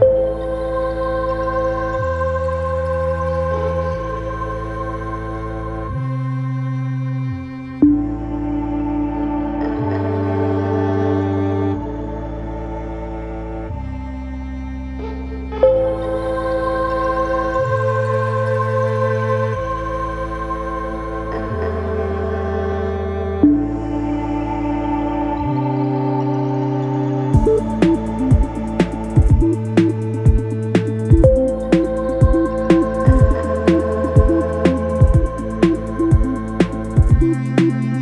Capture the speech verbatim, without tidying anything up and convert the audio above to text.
(no speech)